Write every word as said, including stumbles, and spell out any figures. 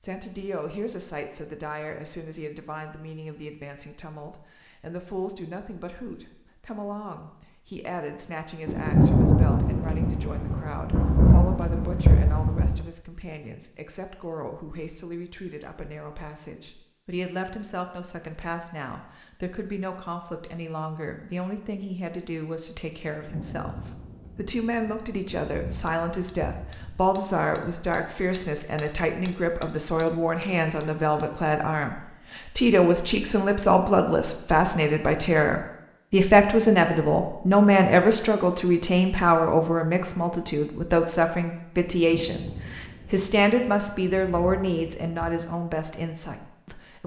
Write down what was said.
Santa Dio, here's a sight, said the dyer, as soon as he had divined the meaning of the advancing tumult. And the fools do nothing but hoot. Come along, he added, snatching his axe from his belt and running to join the crowd, followed by the butcher and all the rest of his companions, except Goro, who hastily retreated up a narrow passage. But he had left himself no second path now. There could be no conflict any longer. The only thing he had to do was to take care of himself. The two men looked at each other, silent as death, Balthazar with dark fierceness and a tightening grip of the soiled worn hands on the velvet-clad arm, Tito with cheeks and lips all bloodless, fascinated by terror. The effect was inevitable. No man ever struggled to retain power over a mixed multitude without suffering vitiation. His standard must be their lower needs and not his own best insight.